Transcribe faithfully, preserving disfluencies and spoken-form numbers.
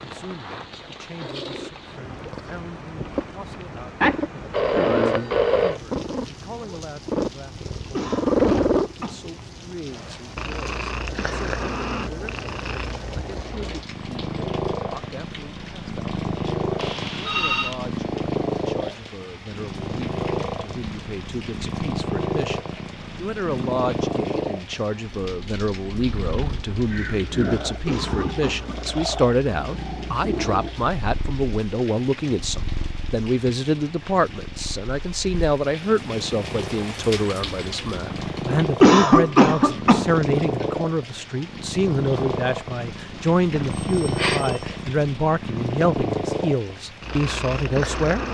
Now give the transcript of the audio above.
Soon the changeling took profoundly tossing about, calling aloud for a glass of water. It's so free, so joyous, so bitter, like a kid walked after he passed out. Only a lodge charge of a mineral weed, to whom you pay two bits apiece for admission. You enter a lodge gate in charge of a venerable Negro, to whom you pay two bits apiece for admission. As we started out, I dropped my hat from the window while looking at something. Then we visited the departments, and I can see now that I hurt myself by being towed around by this man. And a few red dogs that were serenading in the corner of the street, seeing the notary dash by, joined in the hue and cry, and ran barking and yelping at his heels. You sought it elsewhere?